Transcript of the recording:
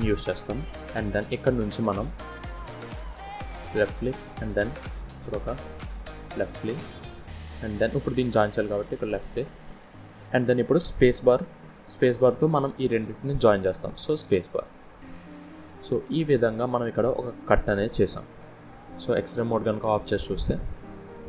Use చేస్తాం. And then ఇక్కడ నుంచి మనం లెఫ్ట్ క్లిక్ అండ్ దెన్ ఇప్పుడు ఒక లెఫ్ట్ క్లిక్ అండ్ దెన్ ఇప్పుడు దీన్ని జాయిన్ చేయాలి కాబట్టి ఇక్కడ లెఫ్ట్ క్లిక్ అండ్ దెన్ ఇప్పుడు స్పేస్ బార్తో మనం ఈ రెండింటిని జాయిన్ చేస్తాం. So space bar. సో ఈ విధంగా మనం ఇక్కడ ఒక కట్ అనేది చేసాం. సో ఎక్స్రే మోడ్ కనుక ఆఫ్ చేసి చూస్తే